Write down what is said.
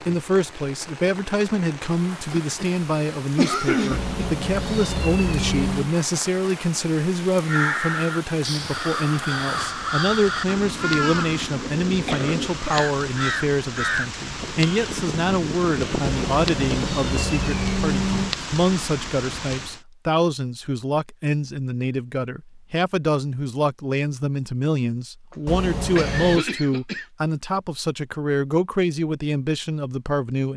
In the first place, if advertisement had come to be the standby of a newspaper, the capitalist owning the sheet would necessarily consider his revenue from advertisement before anything else. Another clamors for the elimination of enemy financial power in the affairs of this country, and yet says not a word upon the auditing of the secret party. Among such gutter snipes, thousands whose luck ends in the native gutter, half a dozen whose luck lands them into millions, one or two at most who, on the top of such a career, go crazy with the ambition of the parvenu